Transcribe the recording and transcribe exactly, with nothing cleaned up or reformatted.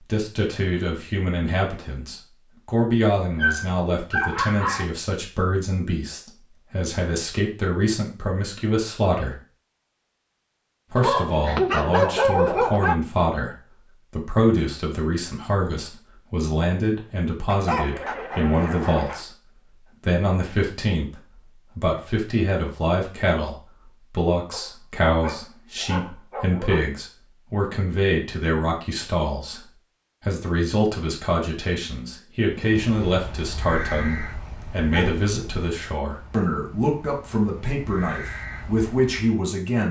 Destitute of human inhabitants, Gourbi Island was now left to the tenancy of such birds and beasts as had escaped their recent promiscuous slaughter. First of all, the large store of corn and fodder, the produce of the recent harvest, was landed and deposited in one of the vaults. Then on the fifteenth, about fifty head of live cattle, bullocks, cows, sheep, and pigs, were conveyed to their rocky stalls. As the result of his cogitations, he occasionally left his tartan and made a visit to the shore. Turner looked up from the paper knife with which he was again